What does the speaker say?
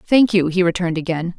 Thank you, he returned again.